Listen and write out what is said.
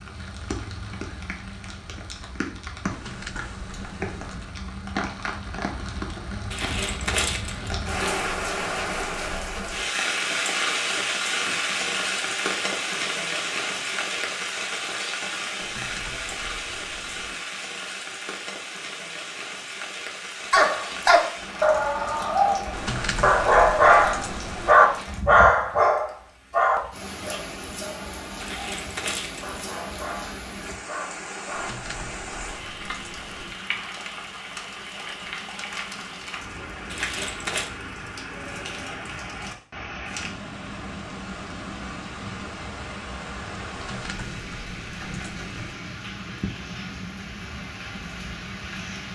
(no speech)